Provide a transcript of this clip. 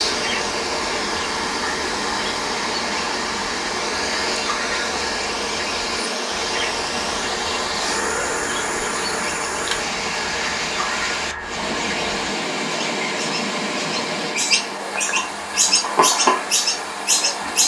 (no speech)